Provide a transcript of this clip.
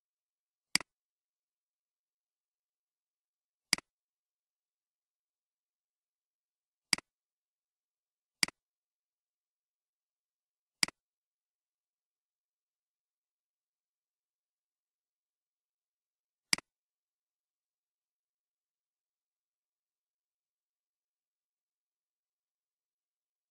(no speech)